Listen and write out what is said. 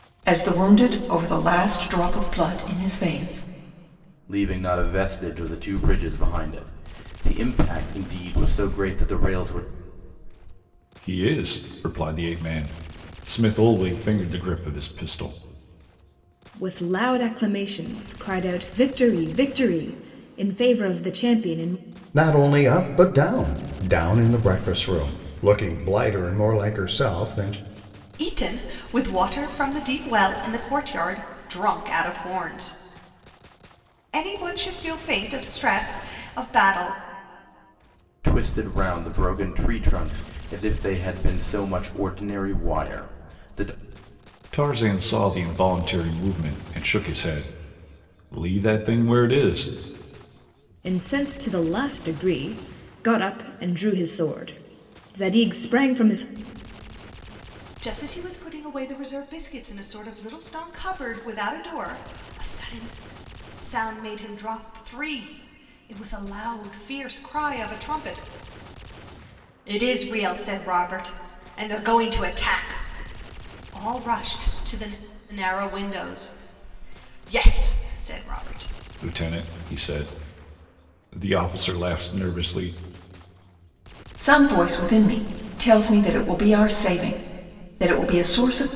as the wounded over the last drop of blood in his veins, leaving not a vestige of the 2 bridges behind it. The impact, indeed, was so great that the rails were... "He is," replied the ape-man. Smith Olwig fingered the grip of his pistol. With loud acclamations, cried out, "Victory! Victory!" in favor of the champion in... Not only up, but down. Down in the breakfast room, looking blighter and more like herself than... Eaten with water from the deep well in the courtyard, drunk out of horns. Anyone should feel faint of stress of battle. Twisted round the broken tree trunks as if they had been so much ordinary wire. Tarzan saw the involuntary movement and shook his head. "Leave that thing where it is." Incensed to the last degree, got up and drew his sword. Zadig sprang from his... Just as he was putting away the reserve biscuits in a sort of little stone cupboard without a door, a sudden sound made him drop 3. It was a loud, fierce cry of a trumpet. "It is real," said Robert, "and they're going to attack." All rushed to the narrow windows. "Yes," said Robert. "Lieutenant," he said. The officer laughed nervously. "Some voice within me tells me that it will be our saving, that it will be a source of